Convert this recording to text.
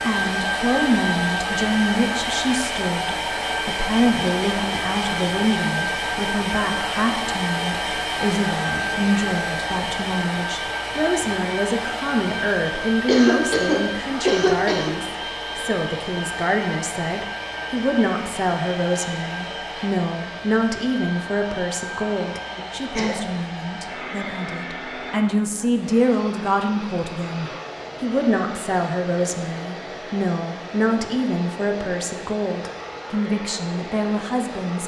And for a moment during which she stood, apparently looking out of the window, with her back half-turned, Isabel enjoyed that knowledge. Rosemary was a common herb and grew mostly in country gardens. So the king's gardener said. He would not sell her rosemary. No, not even for a purse of gold. She paused a moment, then added, "And you'll see dear old Garden Court again." He would not sell her rosemary. No, not even for a purse of gold. Conviction that there were husbands